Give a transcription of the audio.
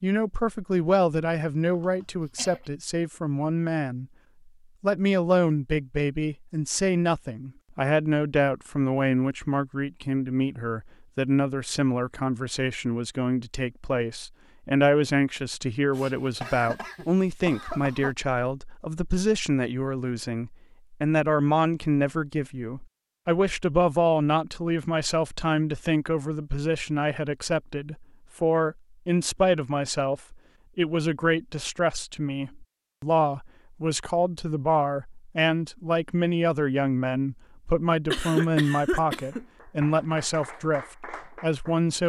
You know perfectly well that I have no right to accept it save from one man. Let me alone, big baby, and say nothing." I had no doubt from the way in which Marguerite came to meet her that another similar conversation was going to take place, and I was anxious to hear what it was about. "Only think, my dear child, of the position that you are losing, and that Armand can never give you." I wished above all not to leave myself time to think over the position I had accepted, for, in spite of myself, it was a great distress to me. Law was called to the bar, and, like many other young men, put my diploma in my pocket, and let myself drift, as one so